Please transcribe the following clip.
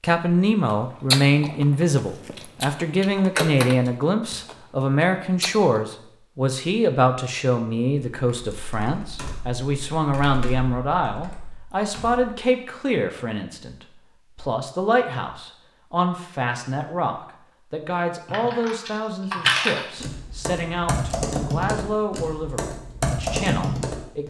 Captain Nemo remained invisible. After giving the Canadian a glimpse of American shores, was he about to show me the coast of France? As we swung around the Emerald Isle, I spotted Cape Clear for an instant, plus the lighthouse on Fastnet Rock that guides all those thousands of ships setting out to Glasgow or Liverpool. Which channel? It